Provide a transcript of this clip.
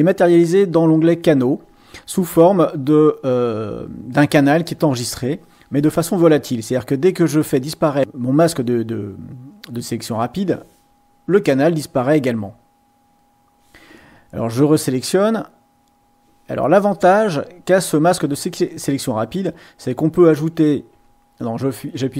est matérialisé dans l'onglet Canaux, sous forme d'un canal qui est enregistré, mais de façon volatile. C'est-à-dire que dès que je fais disparaître mon masque de sélection rapide, le canal disparaît également. Alors je resélectionne. Alors l'avantage qu'a ce masque de sélection rapide, c'est qu'on peut ajouter... Non, j'appuie